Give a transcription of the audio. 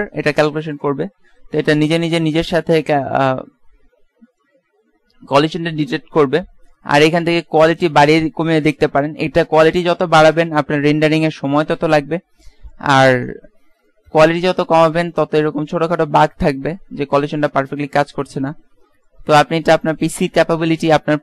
এটা ক্যালকুলেশন করবে। তো এটা নিজের সাথে কলিশনটা ডিটেক্ট করবে। আর এখান থেকে কোয়ালিটি বাড়িয়ে কমিয়ে দেখতে পারেন। এটা কোয়ালিটি যত বাড়াবেন আপনার রেন্ডারিং এর সময় তত লাগবে, আর কোয়ালিটি যত কমাবেন তত এরকম ছোটখাটো বাগ থাকবে যে কলিশনটা পারফেক্টলি কাজ করছে না। তো আপনি এটা আপনার পিসি ক্যাপাবিলিটি, আপনার